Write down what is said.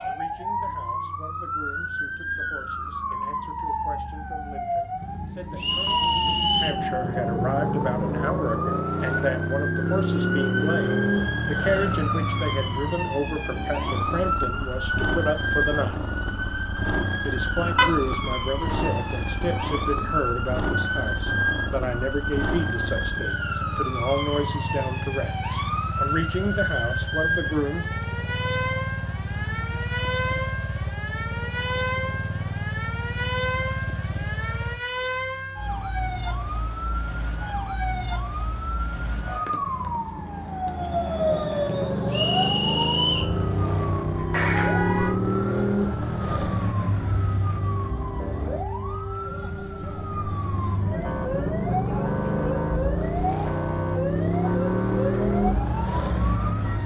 Reaching the house, one of the grooms who took the horses, in answer to a question from Linton, said that Colonel Hampshire had arrived about an hour ago, and that one of the horses being lame, the carriage in which they had driven over from Castle Crampton was to put up for the night. It is quite true, as my brother said, that steps had been heard about this house, but I never gave heed to such things, putting all noises down to rats. On reaching the house, one of the grooms